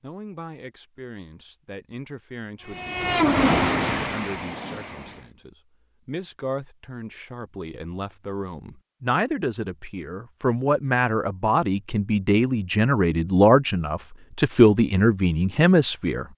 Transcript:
Knowing by experience that interference would be under these circumstances, Miss Garth turned sharply and left the room. Neither does it appear from what matter a body can be daily generated large enough to fill the intervening hemisphere.